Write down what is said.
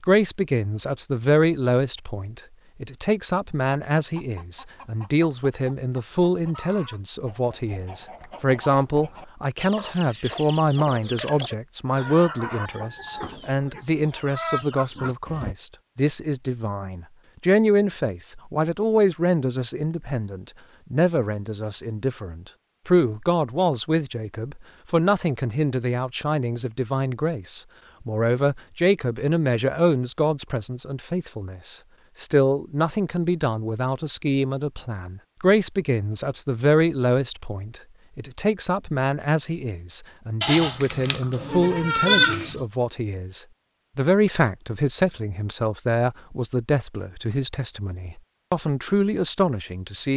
Grace begins at the very lowest point. It takes up man as he is and deals with him in the full intelligence of what he is. For example, I cannot have before my mind as objects my worldly interests and the interests of the gospel of Christ. This is divine. Genuine faith, while it always renders us independent, never renders us indifferent. True, God was with Jacob, for nothing can hinder the outshinings of divine grace. Moreover, Jacob in a measure owns God's presence and faithfulness. Still, nothing can be done without a scheme and a plan. Grace begins at the very lowest point. It takes up man as he is and deals with him in the full intelligence of what he is. The very fact of his settling himself there was the death blow to his testimony. Often truly astonishing to see